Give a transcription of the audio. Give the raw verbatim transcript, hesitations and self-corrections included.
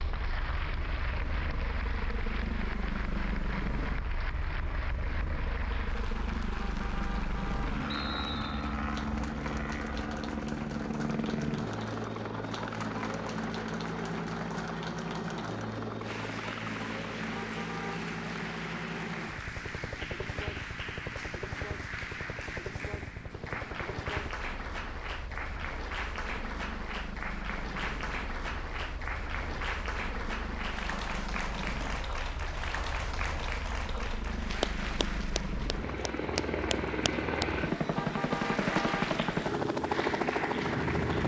(no speech)